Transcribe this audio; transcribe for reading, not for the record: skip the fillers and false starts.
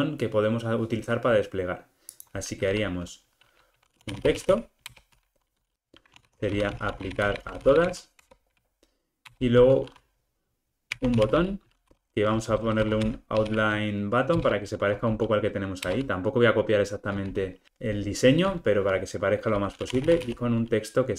que podemos utilizar para desplegar. Así que haríamos un texto, sería aplicar a todas, y luego un botón, que vamos a ponerle un outline button para que se parezca un poco al que tenemos ahí. Tampoco voy a copiar exactamente el diseño, pero para que se parezca lo más posible, y con un texto que